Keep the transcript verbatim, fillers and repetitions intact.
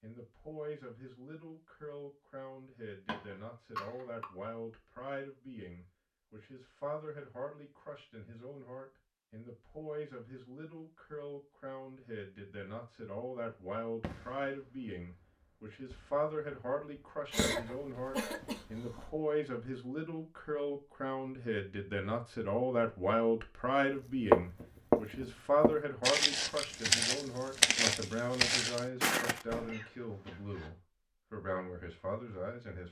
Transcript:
in the poise of his little curl-crowned head did there not sit all that wild pride of being which his father had hardly crushed in his own heart? In the poise of his little curl-crowned head did there not sit all that wild pride of being which his father had hardly crushed in his own heart? In the poise of his little curl-crowned head did there not sit all that wild pride of being which his father had hardly crushed in his own heart? Like the brown of his eyes crushed out and killed the blue. For brown were his father's eyes, and his